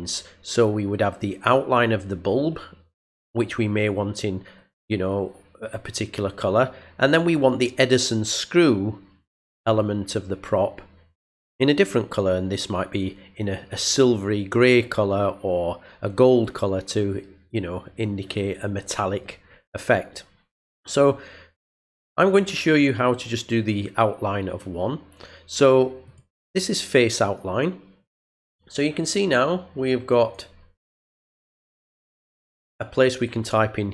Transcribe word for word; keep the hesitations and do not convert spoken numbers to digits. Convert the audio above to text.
So we would have the outline of the bulb, which we may want in, you know, a particular color, and then we want the Edison screw element of the prop in a different color, and this might be in a, a silvery gray color or a gold color to, you know, indicate a metallic effect. So I'm going to show you how to just do the outline of one. So this is face outline. So you can see now we've got a place we can type in